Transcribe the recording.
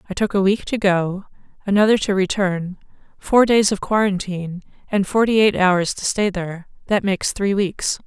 I took a week to go, another to return, 4 days of quarantine, and 48 hours to stay there. That makes 3 weeks.